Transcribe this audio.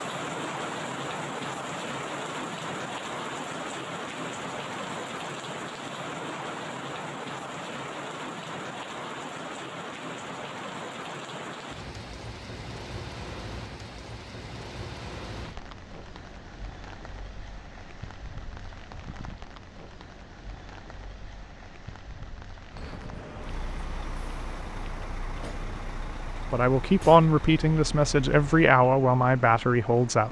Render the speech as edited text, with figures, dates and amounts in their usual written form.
But I will keep on repeating this message every hour while my battery holds out.